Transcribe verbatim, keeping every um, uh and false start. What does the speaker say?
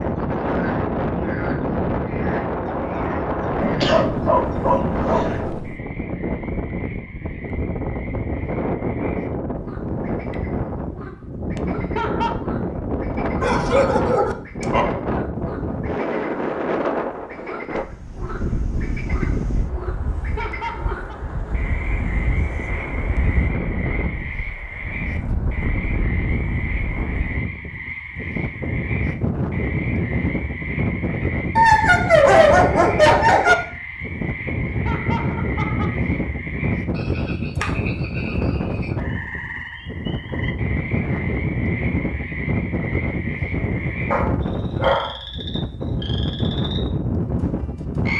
(no speech)